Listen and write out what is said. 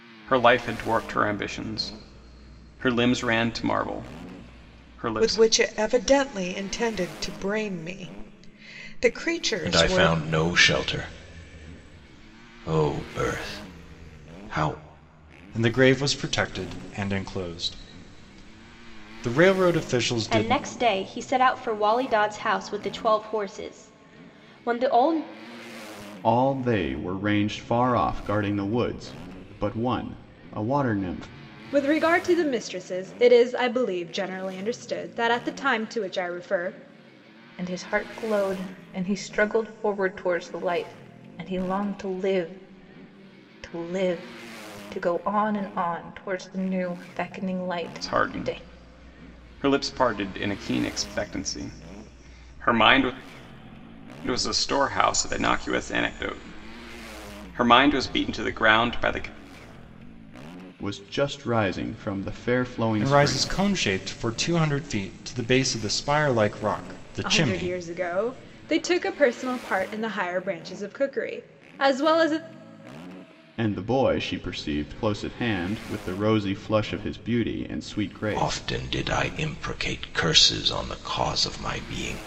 Her life had dwarfed her ambitions. Her limbs ran to marble. Her lips... with which it evidently intended to brain me. The creatures and I found no shelter. Oh, earth, how... And the grave was protected and enclosed. The railroad officials did... And next day he set out for Wally Dodd's house with the 12 horses. When the old... All they were ranged far off guarding the woods, but one, a water nymph. With regard to the mistresses, it is, I believe, generally understood that at the time to which I refer... And his heart glowed, and he struggled forward towards the light, and he longed to live, to go on and on towards the new, beckoning light. It's hardened. Her lips parted in a keen expectancy. Her mind was a storehouse of innocuous anecdote. Her mind was beaten to the ground by the... was just rising from the fair flowing spring. It rises cone-shaped for 200 feet to the base of the spire-like rock, the chimney. 100 years ago, they took a personal part in the higher branches of cookery, as well as... And the boy she perceived close at hand, with the rosy flush of his beauty and sweet grace. Often did I imprecate curses on the cause of my being.